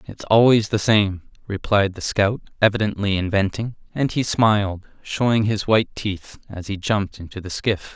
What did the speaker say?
"It's always the same," replied the scout, evidently inventing, and he smiled, showing his white teeth as he jumped into the skiff.